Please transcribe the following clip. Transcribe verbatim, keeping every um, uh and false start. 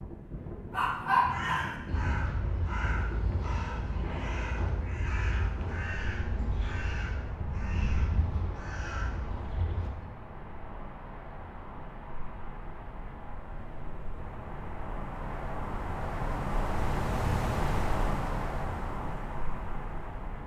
(no speech)